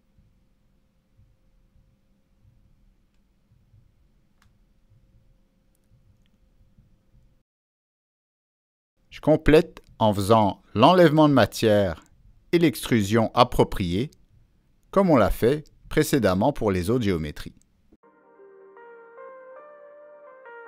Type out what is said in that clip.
Je complète en faisant l'enlèvement de matière et l'extrusion appropriée, comme on l'a fait précédemment pour les autres géométries.